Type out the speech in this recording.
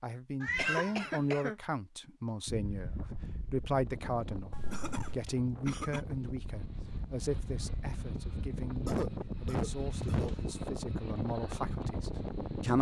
"I have been playing on your account, Monseigneur," replied the cardinal, getting weaker and weaker, as if this effort of giving good had exhausted all his physical and moral faculties.